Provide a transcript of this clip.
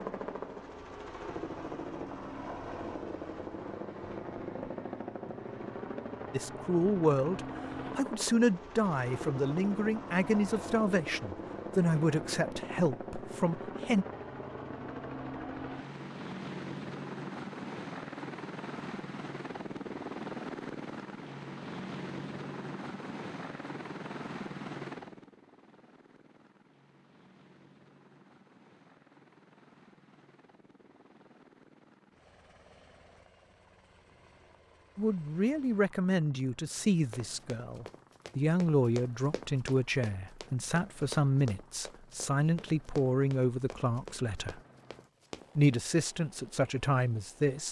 This cruel world, I would sooner die from the lingering agonies of starvation than I would accept help from hen. Would really recommend you to see this girl. The young lawyer dropped into a chair and sat for some minutes, silently poring over the clerk's letter. Need assistance at such a time as this,